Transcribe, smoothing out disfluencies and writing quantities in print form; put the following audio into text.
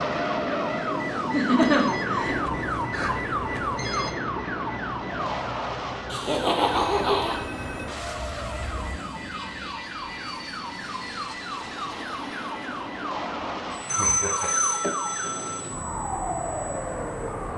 (no speech)